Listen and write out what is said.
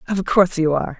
Of course you are.